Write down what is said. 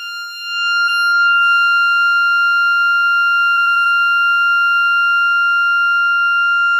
(no speech)